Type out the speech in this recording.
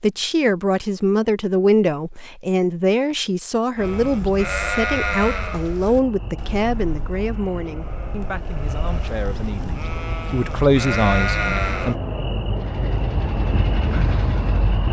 The cheer brought his mother to the window, and there she saw her little boy setting out alone with the cab in the grey of morning. Back in his armchair of an evening, he would close his eyes and